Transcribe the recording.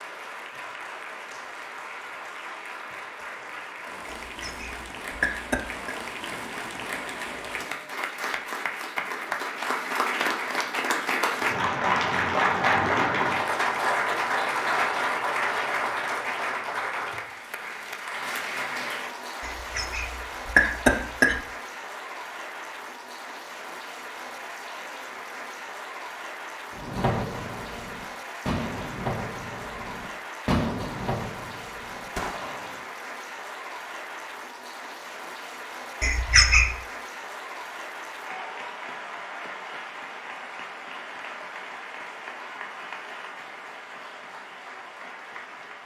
(no speech)